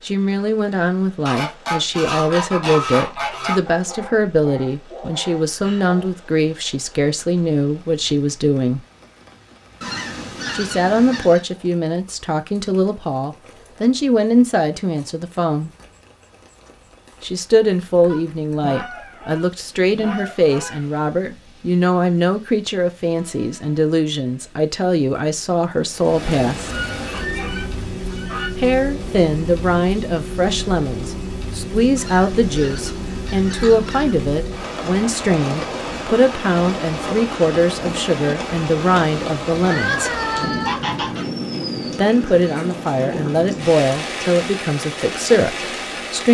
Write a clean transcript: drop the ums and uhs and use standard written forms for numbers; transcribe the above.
She merely went on with life as she always had lived it, to the best of her ability, when she was so numbed with grief she scarcely knew what she was doing. She sat on the porch a few minutes talking to little Paul, then she went inside to answer the phone. She stood in full evening light. I looked straight in her face, and Robert, you know I'm no creature of fancies and delusions. I tell you, I saw her soul pass. Pare thin the rind of fresh lemons, squeeze out the juice, and to a pint of it, when strained, put 1 3/4 pounds of sugar and the rind of the lemons. Then put it on the fire and let it boil till it becomes a thick syrup.